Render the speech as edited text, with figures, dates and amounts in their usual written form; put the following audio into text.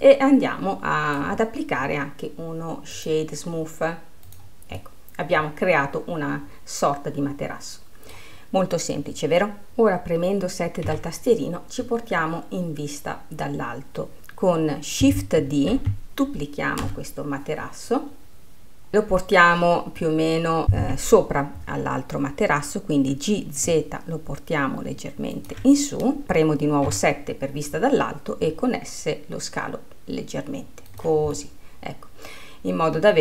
e andiamo ad applicare anche uno shade smooth. Ecco, abbiamo creato una sorta di materasso. Molto semplice, vero? Ora, premendo 7 dal tastierino, ci portiamo in vista dall'alto. Con Shift D duplichiamo questo materasso, lo portiamo più o meno sopra all'altro materasso, quindi GZ lo portiamo leggermente in su, premo di nuovo 7 per vista dall'alto e con S lo scalo leggermente, così, ecco, in modo da avere